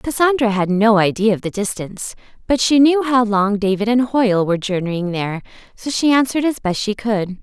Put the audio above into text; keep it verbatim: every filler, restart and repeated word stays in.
Cassandra had no idea of the distance, but she knew how long David and Hoyle were journeying there, so she answered as best she could.